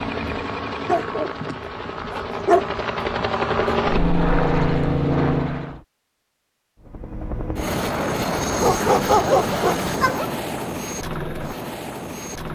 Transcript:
(no speech)